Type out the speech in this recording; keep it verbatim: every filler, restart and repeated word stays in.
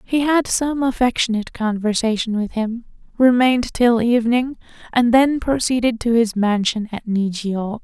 He had some affectionate conversation with him, remained till evening, and then proceeded to his mansion at Nijio,